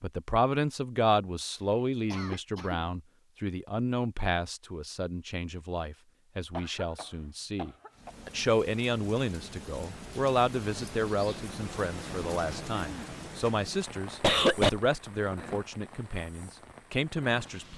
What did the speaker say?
But the providence of God was slowly leading Mr. Brown through the unknown past to a sudden change of life, as we shall soon see. Show any unwillingness to go, were allowed to visit their relatives and friends for the last time. So my sisters, with the rest of their unfortunate companions, came to Master's